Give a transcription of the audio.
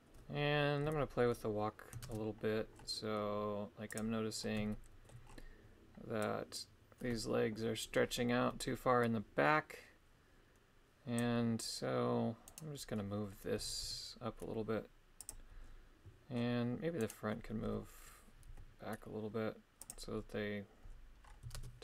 And I'm going to play with the walk a little bit. So like I'm noticing that these legs are stretching out too far in the back. And so I'm just going to move this up a little bit. And maybe the front can move back a little bit so that they